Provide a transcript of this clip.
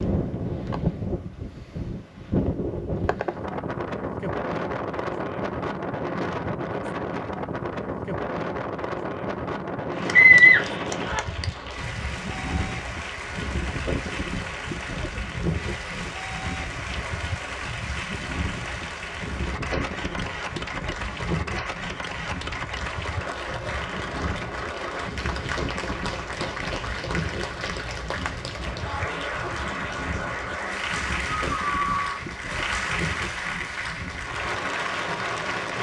(no speech)